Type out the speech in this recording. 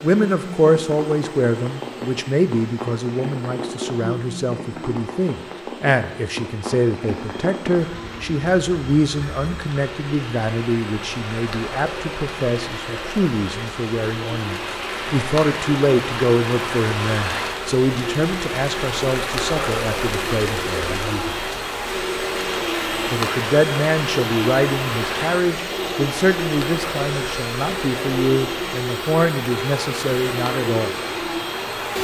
Women, of course, always wear them, which may be because a woman likes to surround herself with pretty things. And if she can say that they protect her, she has a reason unconnected with vanity which she may be apt to profess as her true reason for wearing ornaments. We thought it too late to go and look for him now, so we determined to ask ourselves to supper after the play was over. And if the dead man shall be riding in his carriage, then certainly this time it shall not be for you, and the horn it is necessary not at all.